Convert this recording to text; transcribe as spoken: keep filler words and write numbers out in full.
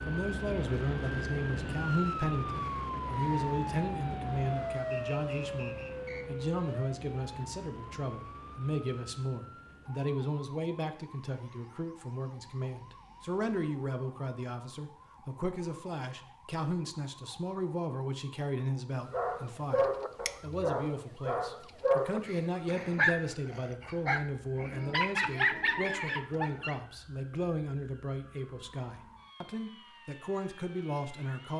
From those letters we learned that his name was Calhoun Pennington, and he was a lieutenant in the command of Captain John H. Morgan, a gentleman who has given us considerable trouble and may give us more, and that he was on his way back to Kentucky to recruit for Morgan's command. "Surrender, you rebel," cried the officer. But quick as a flash, Calhoun snatched a small revolver which he carried in his belt and fired. It was a beautiful place. The country had not yet been devastated by the cruel hand of war, and the landscape, rich with the growing crops, lay glowing under the bright April sky. "Captain, that Corinth could be lost and our cause